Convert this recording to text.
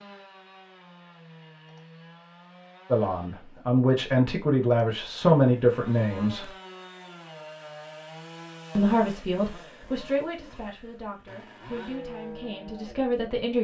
Ceylon, on which antiquity lavished so many different names. In the harvest field, was straightway dispatched for the doctor, who in due time came to discover that the injured